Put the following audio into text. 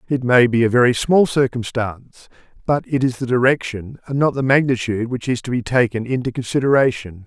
It may be a very small circumstance, but it is the direction and not the magnitude which is to be taken into consideration.